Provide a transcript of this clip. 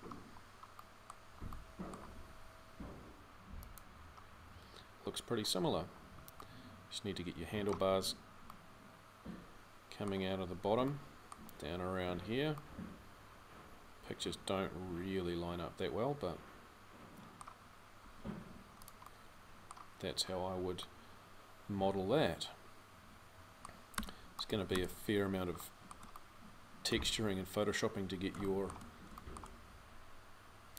Looks pretty similar. Just need to get your handlebars coming out of the bottom, down around here. Pictures don't really line up that well, but that's how I would model that. It's going to be a fair amount of texturing and photoshopping to get your